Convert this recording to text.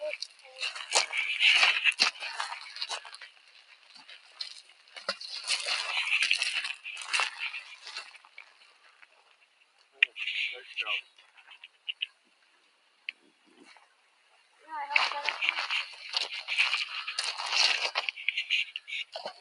(no speech)